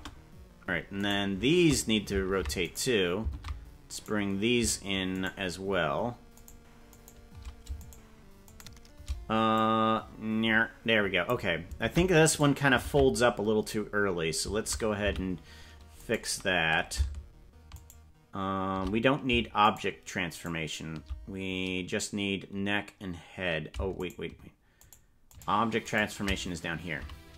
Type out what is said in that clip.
Alright, and then these need to rotate too. Let's bring these in as well. There we go. Okay, I think this one kind of folds up a little too early, so let's go ahead and fix that. We don't need object transformation. We just need neck and head. Oh, wait. Object transformation is down here.